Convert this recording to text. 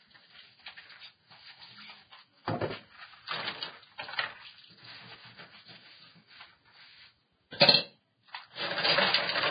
(no speech)